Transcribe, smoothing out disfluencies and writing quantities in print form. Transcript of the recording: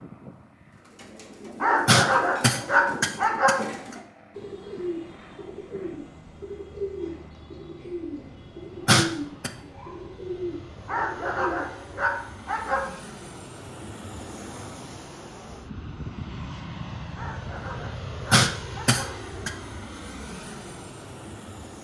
(no speech)